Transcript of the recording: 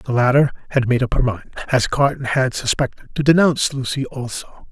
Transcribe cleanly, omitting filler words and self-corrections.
The latter had made up her mind, as Carton had suspected, to denounce Lucy also.